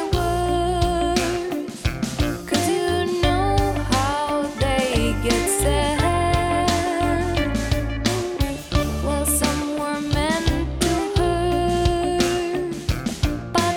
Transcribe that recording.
(no speech)